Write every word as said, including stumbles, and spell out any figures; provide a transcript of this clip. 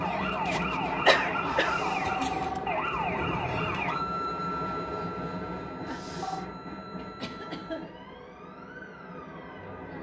(no speech)